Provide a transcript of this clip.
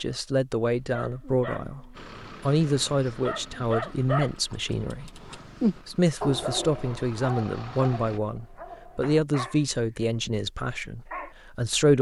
just led the way down a broad aisle, on either side of which towered immense machinery. Smith was for stopping to examine them one by one, but the others vetoed the engineer's passion and strode